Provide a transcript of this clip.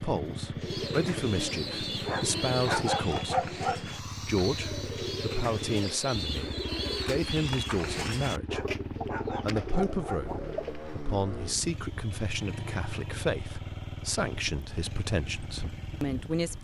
Poles, ready for mischief, espoused his cause. George, the Palatine of Saint-Denis, gave him his daughter in marriage, and the Pope of Rome, upon his secret confession of the Catholic faith, sanctioned his pretensions.